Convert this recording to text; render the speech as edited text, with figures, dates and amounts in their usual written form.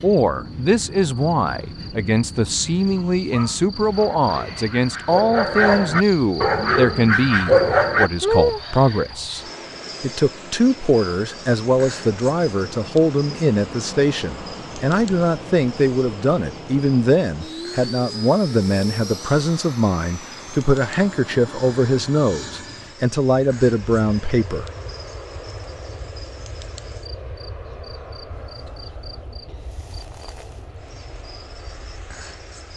Or, this is why, against the seemingly insuperable odds against all things new, there can be what is called progress. It took 2 porters as well as the driver to hold him in at the station, and I do not think they would have done it, even then, had not one of the men had the presence of mind to put a handkerchief over his nose and to light a bit of brown paper.